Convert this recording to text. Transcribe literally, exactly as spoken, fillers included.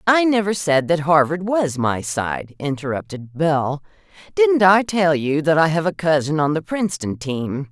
"I never said that Harvard was my side," interrupted Belle. "Didn't I tell you that I have a cousin on the Princeton team?"